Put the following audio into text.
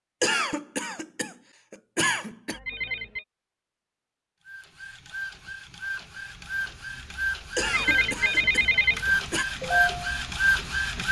(no speech)